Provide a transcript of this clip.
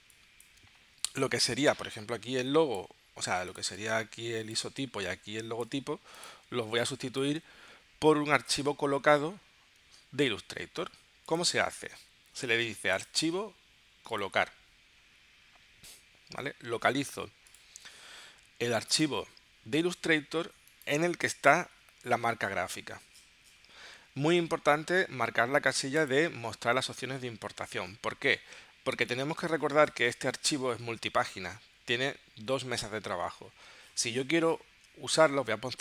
lo que sería, por ejemplo, aquí el logo, o sea, lo que sería aquí el isotipo y aquí el logotipo, los voy a sustituir por un archivo colocado de Illustrator. ¿Cómo se hace? Se le dice archivo colocar, ¿vale? Localizo el archivo de Illustrator en el que está la marca gráfica. Muy importante marcar la casilla de mostrar las opciones de importación. ¿Por qué? Porque tenemos que recordar que este archivo es multipágina, tiene 2 mesas de trabajo. Si yo quiero usarlo, voy a